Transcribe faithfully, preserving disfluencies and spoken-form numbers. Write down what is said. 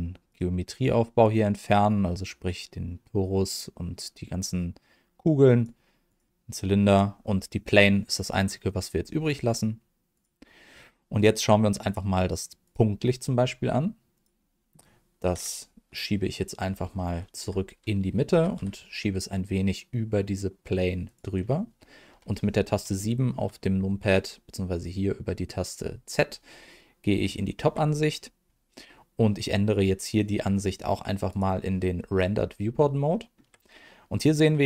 Geometrieaufbau hier entfernen, also sprich den Torus und die ganzen Kugeln, den Zylinder und die Plane ist das Einzige, was wir jetzt übrig lassen. Und jetzt schauen wir uns einfach mal das Punktlicht zum Beispiel an. Das schiebe ich jetzt einfach mal zurück in die Mitte und schiebe es ein wenig über diese Plane drüber. Und mit der Taste sieben auf dem Numpad, beziehungsweise hier über die Taste Z, gehe ich in die Top-Ansicht. Und ich ändere jetzt hier die Ansicht auch einfach mal in den Rendered Viewport Mode. Und hier sehen wir